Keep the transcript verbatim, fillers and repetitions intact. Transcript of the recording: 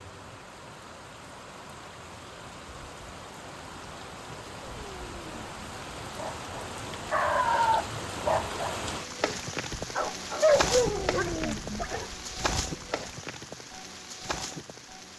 (no speech)